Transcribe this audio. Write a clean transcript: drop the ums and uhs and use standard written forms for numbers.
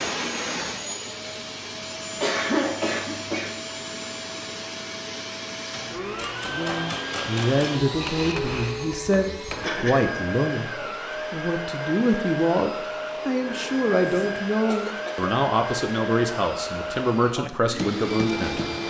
Then Little Boy Blue said, quite low, "What to do with you all, I am sure I don't know." We're now opposite Melbury's house, and the timber merchant pressed Winterbourne to enter.